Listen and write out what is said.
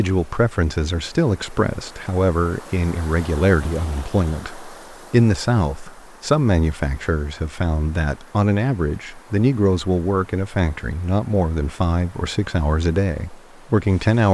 Individual preferences are still expressed, however, in irregularity of employment. In the South, some manufacturers have found that, on an average, the Negroes will work in a factory not more than 5 or 6 hours a day, working 10 hours